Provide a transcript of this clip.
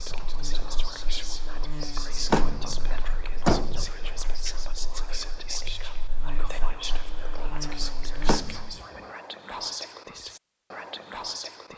Positively.